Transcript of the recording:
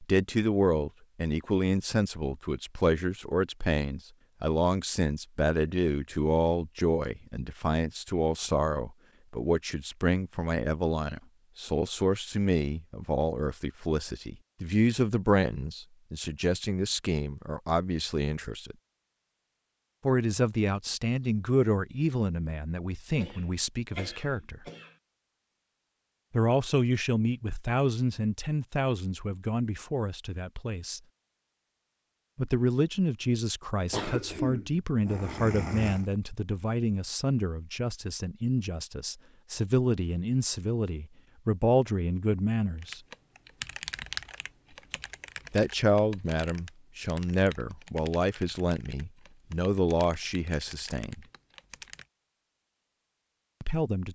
dead to the world, and equally insensible to its pleasures or its pains, I long since bade adieu to all joy and defiance to all sorrow but what should spring from my Evelina, sole source to me of all earthly felicity. The views of the Branghtons, in suggesting this scheme, are obviously interested. For it is of the outstanding good or evil in a man that we think when we speak of his character. There also you shall meet with thousands and 10,000s who have gone before us to that place. But the religion of Jesus Christ cuts far deeper into the heart of man than to the dividing asunder of justice and injustice, civility and incivility, ribaldry and good manners. That child, madam, shall never, while life is lent me, know the loss she has sustained. Compel them to